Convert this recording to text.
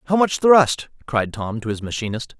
How much thrust?" cried Tom to his machinist.